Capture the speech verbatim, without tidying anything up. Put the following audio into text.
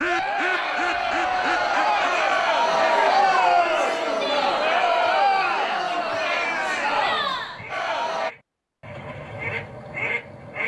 (no speech)